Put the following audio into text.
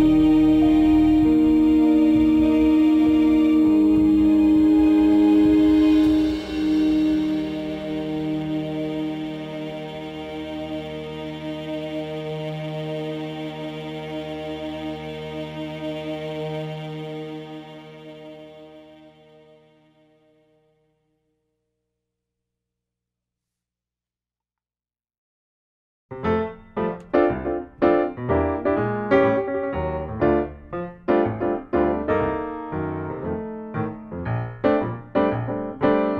(no speech)